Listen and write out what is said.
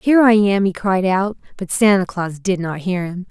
"Here I am," he cried out, but Santa Claus did not hear him.